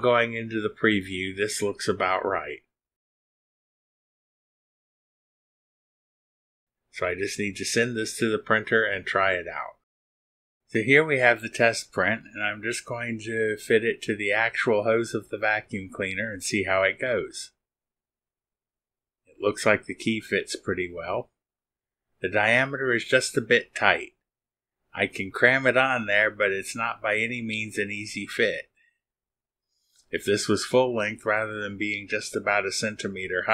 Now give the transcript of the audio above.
Going into the preview, this looks about right. So I just need to send this to the printer and try it out. So here we have the test print, and I'm just going to fit it to the actual hose of the vacuum cleaner and see how it goes. It looks like the key fits pretty well. The diameter is just a bit tight. I can cram it on there, but it's not by any means an easy fit. If this was full length rather than being just about a centimeter high,